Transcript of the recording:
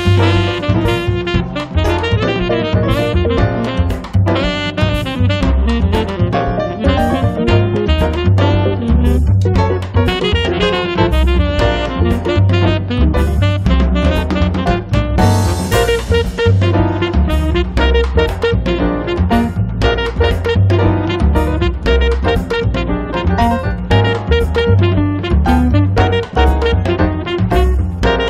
(no speech)